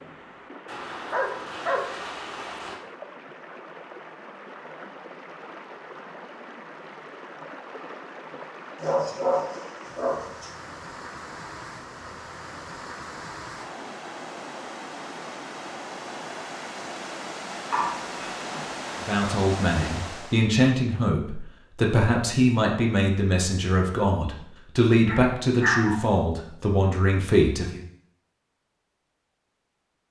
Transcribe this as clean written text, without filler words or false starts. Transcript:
About old man, the enchanting hope that perhaps he might be made the messenger of God, to lead back to the true fold the wandering feet of